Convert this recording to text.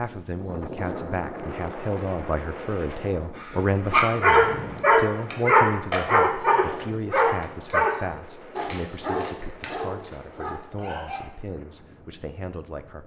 Half of them were on the cat's back and half held on by her fur and tail, or ran beside her, till, more coming to their help, the furious cat was held fast, and they proceeded to pick the sparks out of her with thorns and pins, which they handled like harpoons.